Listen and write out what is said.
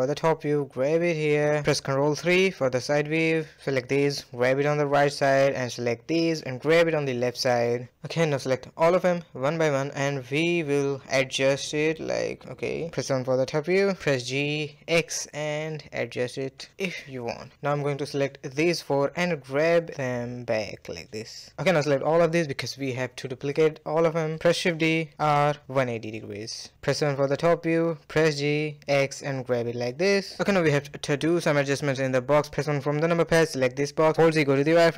For the top view, grab it here, press Ctrl 3 for the side view, select these, grab it on the right side and select these and grab it on the left side. Okay, now select all of them one by one and we will adjust it like, okay, press on for the top view, press G, X and adjust it if you want. Now I'm going to select these 4 and grab them back like this. Okay, now select all of these because we have to duplicate all of them. Press Shift D, R, 180 degrees. Press on for the top view, press G, X and grab it like this. Okay, now we have to do some adjustments in the box. Press on from the number pad, select this box, hold Z, go to the right,